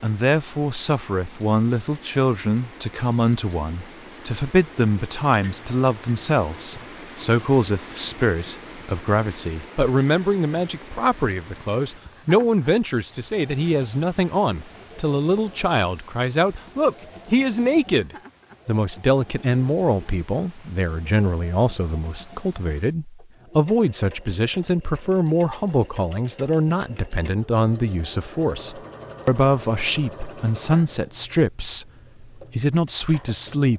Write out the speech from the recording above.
and therefore suffereth one little children to come unto one, to forbid them betimes to love themselves. So causeth the spirit of gravity. But remembering the magic property of the clothes, no one ventures to say that he has nothing on, till a little child cries out, "Look, he is naked!" The most delicate and moral people, they are generally also the most cultivated, avoid such positions and prefer more humble callings that are not dependent on the use of force. Above are sheep and sunset strips. Is it not sweet to sleep